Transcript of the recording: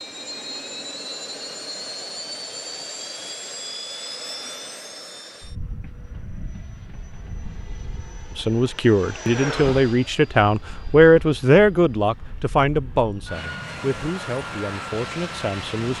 Was cured until they reached a town where it was their good luck to find a bone setter, with whose help the unfortunate Samson was